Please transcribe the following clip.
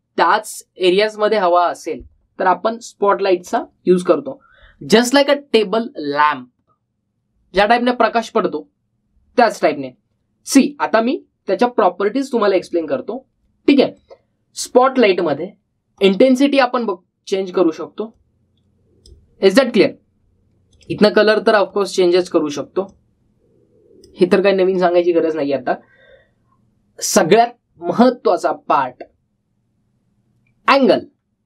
त्याच एरियाजमध्ये हवा असेल तर आपण स्पॉटलाईटचा यूज करतो. Just like a table lamp, ज्या टाईपने प्रकाश पडतो त्याच टाईपने. सी, आता मी त्याच्या प्रॉपर्टीज तुम्हाला एक्सप्लेन करतो. ठीक आहे. स्पॉटलाईटमध्ये इंटेन्सिटी आपण चेंज करू शकतो. Is that clear? इथनं कलर तर ऑफकोर्स चेंजेस करू शकतो, हे तर काही नवीन सांगायची गरज नाही. आता सगळ्यात महत्वाचा पार्ट, अँगल.